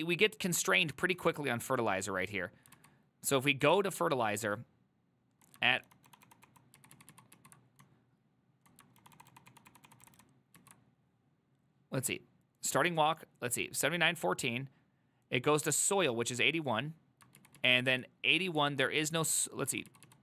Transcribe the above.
we get constrained pretty quickly on fertilizer right here. So if we go to fertilizer at... Let's see. Starting walk, let's see, 79.14. It goes to soil, which is 81. And then 81, there is no... Let's see.